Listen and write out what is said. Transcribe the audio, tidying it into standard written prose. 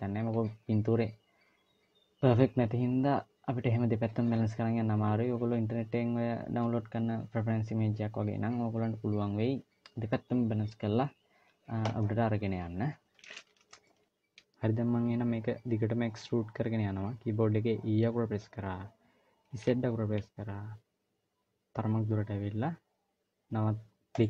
දැන් මොකද පින්තූරේ පර්ෆෙක්ට් නැති හින්දා අපිට එහෙම දෙපැත්තම බැලන්ස් කරන් යන්න අමාරුයි. ඔයගොල්ලෝ ඉන්ටර්නෙට් එකෙන් ඔය ඩවුන්ලෝඩ් කරන ප්‍රෙෆරන්ස් ඉමේජ් එකක් වගේ නම් ඔයගොල්ලන්ට පුළුවන් වෙයි දෙපැත්තම බැලන්ස් කරලා අපිට අරගෙන යන්න. හරි දැන් මම එහෙනම් මේක දිගටම එක්ස්ට්‍රූඩ් කරගෙන යනවා. කීබෝඩ් එකේ E අකුර ප්‍රෙස් කරා, Z අකුර ප්‍රෙස් කරා, තරමක් දුරට ඇවිල්ලා නවත්